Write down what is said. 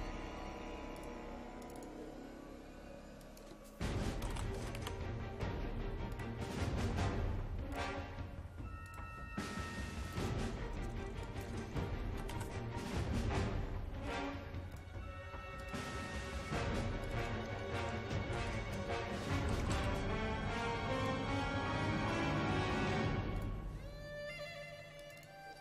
(no speech)